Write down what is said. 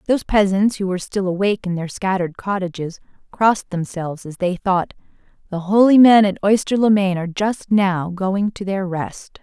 Those peasants who were still awake in their scattered cottages crossed themselves as they thought, "The holy men at Oyster-le-Main are just now going to their rest."